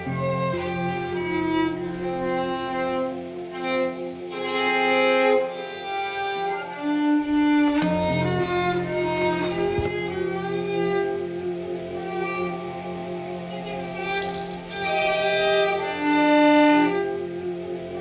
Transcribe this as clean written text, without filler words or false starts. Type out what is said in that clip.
(no speech)